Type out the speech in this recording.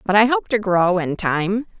but I hope to grow in time.